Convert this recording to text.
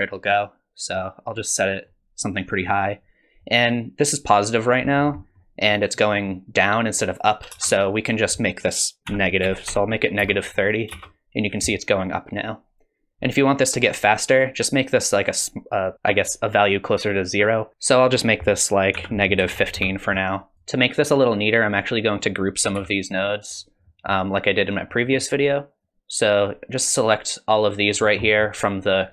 it'll go. So I'll just set it something pretty high. And this is positive right now, and it's going down instead of up. So we can just make this negative. So I'll make it -30, and you can see it's going up now. And if you want this to get faster, just make this like I guess a value closer to 0. So I'll just make this like -15 for now. To make this a little neater, I'm actually going to group some of these nodes like I did in my previous video. So just select all of these right here from the